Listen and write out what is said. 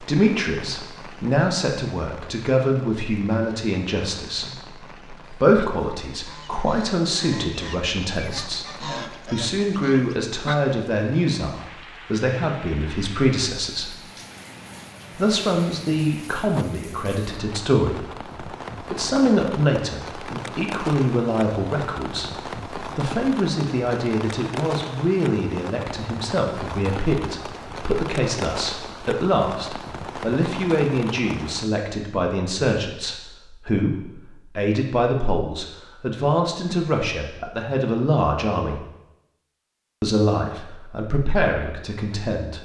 Demetrius now set to work to govern with humanity and justice, both qualities quite unsuited to Russian tastes, who soon grew as tired of their new Tsar as they had been of his predecessors. Thus runs the commonly accredited story, but summing up later with equally reliable records, the favourers of the idea that it was really the Elector himself who reappeared put the case thus: at last, a Lithuanian Jew was selected by the insurgents, who, aided by the Poles, advanced into Russia at the head of a large army. He was alive and preparing to contend